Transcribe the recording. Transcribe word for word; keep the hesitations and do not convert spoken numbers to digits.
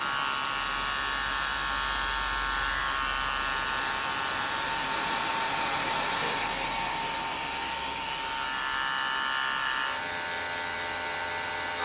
(no speech)